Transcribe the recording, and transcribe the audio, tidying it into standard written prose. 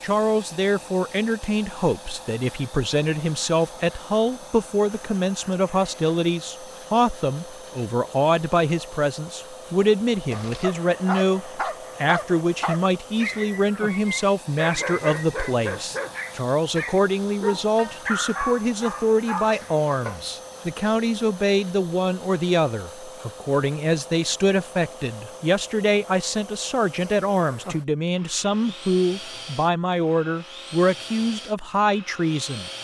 Charles therefore entertained hopes that if he presented himself at Hull before the commencement of hostilities, Hotham, overawed by his presence, would admit him with his retinue, after which he might easily render himself master of the place. Charles accordingly resolved to support his authority by arms. The counties obeyed the one or the other, according as they stood affected. Yesterday I sent a sergeant at arms to demand some who, by my order, were accused of high treason.